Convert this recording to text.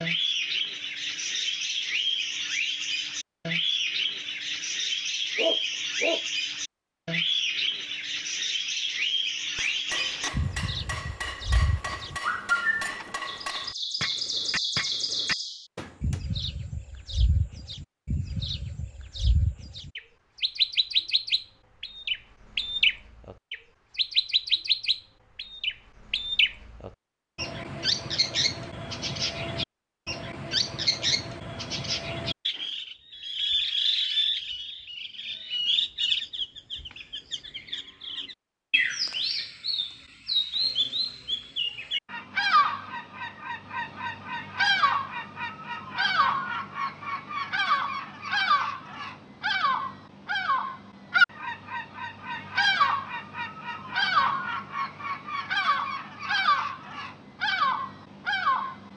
(no speech)